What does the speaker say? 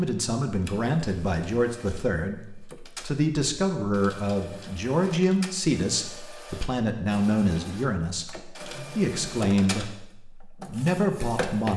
limited sum had been granted by George III to the discoverer of Georgium Sidus, the planet now known as Uranus. He exclaimed, "Never bought money